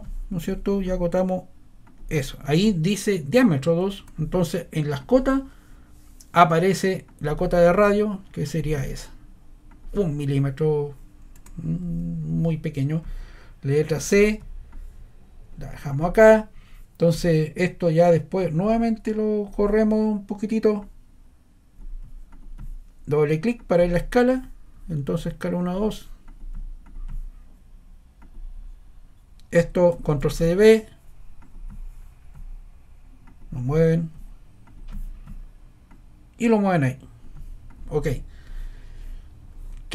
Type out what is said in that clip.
¿no es cierto? Ya acotamos eso. Ahí dice diámetro 2. Entonces en las cotas aparece la cota de radio, que sería esa. 1 milímetro, muy pequeño. Letra C, la dejamos acá. Entonces esto ya después nuevamente lo corremos un poquitito. Doble clic para ir a la escala. Entonces escala 1 a 2. Esto, control C de B. Lo mueven. Y lo mueven ahí. Ok.